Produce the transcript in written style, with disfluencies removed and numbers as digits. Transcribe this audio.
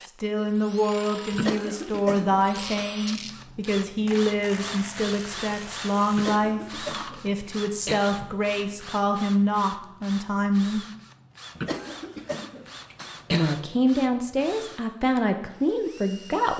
still in the world can he restore thy fame, because he lives and still expects long life, if to itself grace call him not untimely. When I came downstairs, I found I'd clean forgot